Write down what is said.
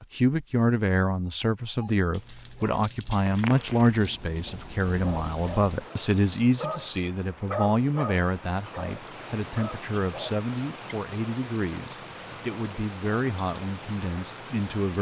a cubic yard of air on the surface of the Earth would occupy a much larger space if carried a mile above it. Thus, it is easy to see that if a volume of air at that height had a temperature of 70 or 80 degrees, it would be very hot when condensed into a